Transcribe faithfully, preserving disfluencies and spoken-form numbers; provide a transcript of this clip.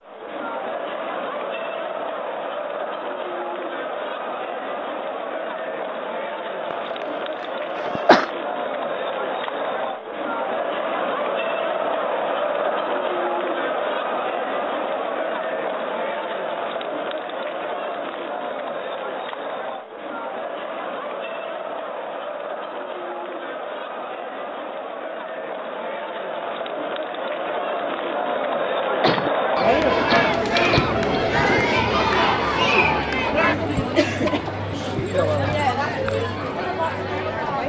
(no speech)